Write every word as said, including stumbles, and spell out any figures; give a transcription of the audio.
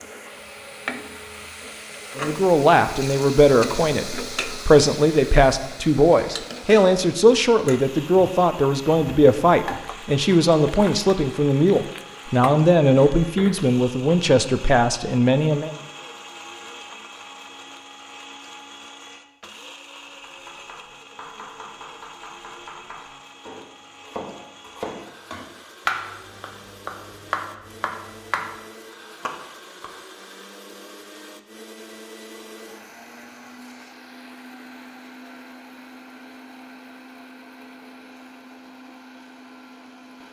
The girl laughed, and they were better acquainted. Presently, they passed two boys. Hale answered so shortly that the girl thought there was going to be a fight, and she was on the point of slipping from the mule. Now and then, an open feudsman with a Winchester passed, and many a man.